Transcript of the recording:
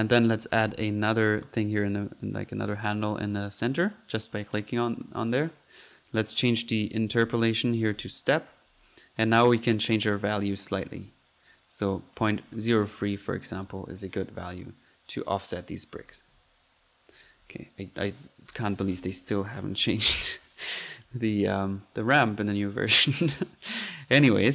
And then let's add another thing here in like another handle in the center, just by clicking on there. Let's change the interpolation here to step. And now we can change our value slightly. So 0.03, for example, is a good value to offset these bricks. Okay, I can't believe they still haven't changed the ramp in the new version. Anyways,